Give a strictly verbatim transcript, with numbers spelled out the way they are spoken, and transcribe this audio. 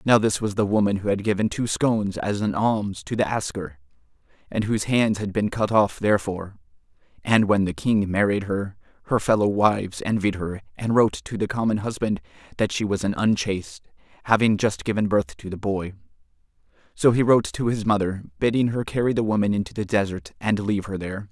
Now this was the woman who had given two scones as an alms to the asker, and whose hands had been cut off therefore. And when the king married her, her fellow wives envied her, and wrote to the common husband that she was an unchaste, having just given birth to the boy. So he wrote to his mother, bidding her carry the woman into the desert and leave her there.